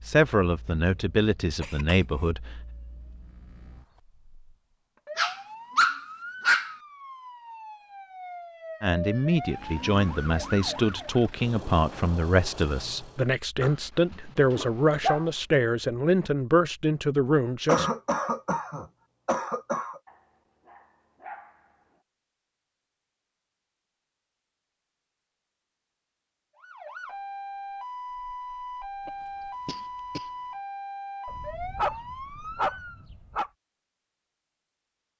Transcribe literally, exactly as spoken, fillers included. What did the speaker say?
Several of the notabilities of the neighborhood and immediately joined them as they stood talking apart from the rest of us. The next instant, there was a rush on the stairs, and Linton burst into the room just